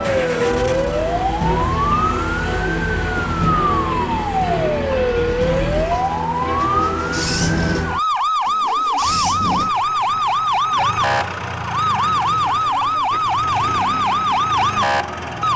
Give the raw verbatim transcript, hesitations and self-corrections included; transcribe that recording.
(no speech)